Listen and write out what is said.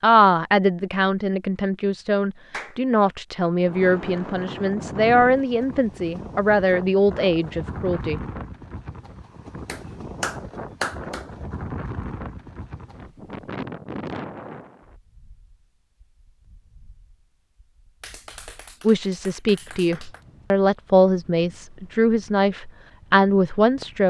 "Ah," added the Count in a contemptuous tone, "do not tell me of European punishments. They are in the infancy, or rather the old age, of cruelty." "Wishes to speak to you." Let fall his mace, drew his knife, and with one stroke